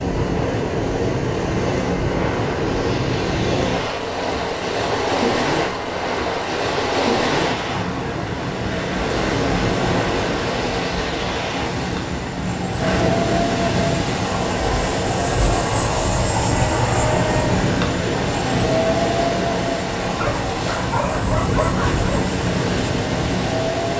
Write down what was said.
(no speech)